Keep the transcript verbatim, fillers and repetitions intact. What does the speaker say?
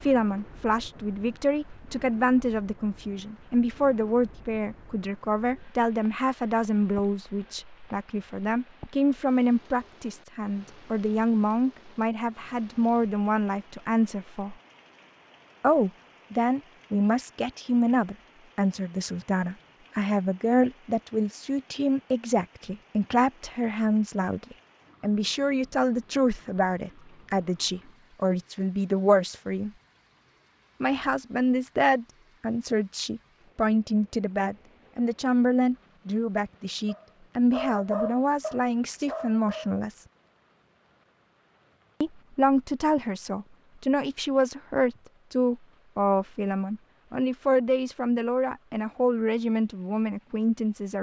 Philemon, flushed with victory, took advantage of the confusion, and before the worthy pair could recover, dealt them half a dozen blows which, luckily for them, came from an unpracticed hand, or the young monk might have had more than one life to answer for. "Oh, then we must get him another," answered the Sultana. "I have a girl that will suit him exactly," and clapped her hands loudly. "And be sure you tell the truth about it," added she, "or it will be the worse for you." "My husband is dead," answered she, pointing to the bed, and the chamberlain drew back the sheet and beheld Abu Nowas lying stiff and motionless. He longed to tell her so, to know if she was hurt too. Oh, Philemon, only four days from the Laura, and a whole regiment of women acquaintances are